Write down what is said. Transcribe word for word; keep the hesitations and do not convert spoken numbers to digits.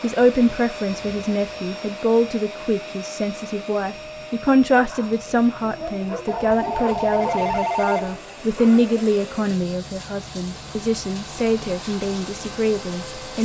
His open preference for his nephew had galled to the quick his sensitive wife, who contrasted with some heart pangs the gallant prodigality of her father with the niggardly economy of her husband. The physician saved her from being disagreeable, and